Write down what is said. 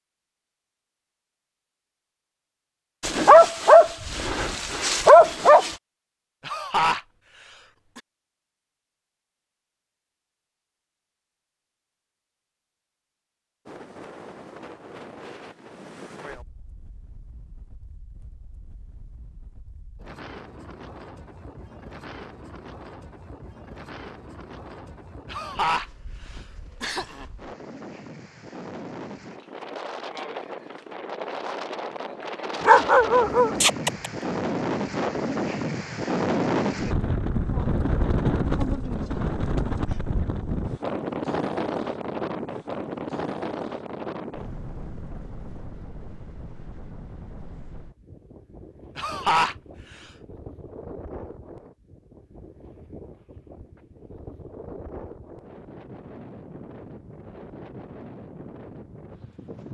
(no speech)